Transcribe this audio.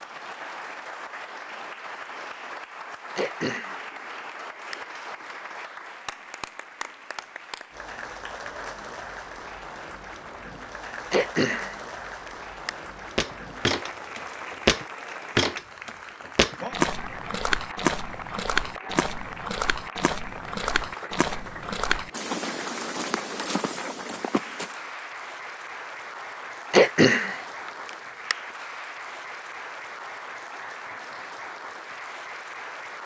(no speech)